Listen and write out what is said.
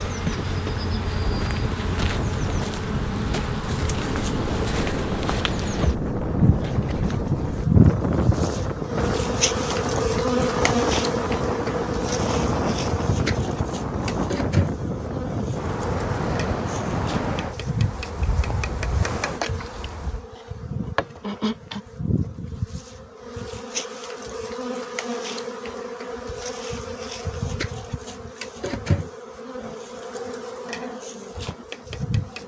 (no speech)